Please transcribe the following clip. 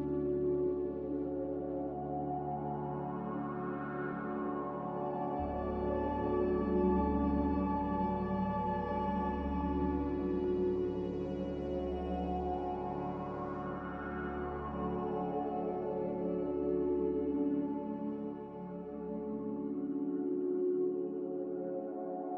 (no speech)